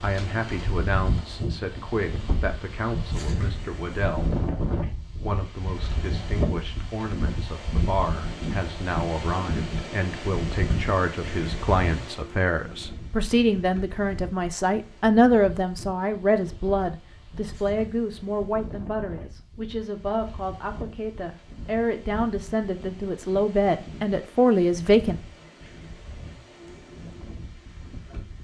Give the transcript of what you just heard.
I am happy to announce, said Quigg, that the counsel of Mr. Waddell, one of the most distinguished ornaments of the bar, has now arrived, and will take charge of his client's affairs. Proceeding then the current of my sight, another of them saw I, red as blood, display a goose more white than butter is, which is above called Aquaceta, ere it down descendeth into its low bed, and at forely is vacant.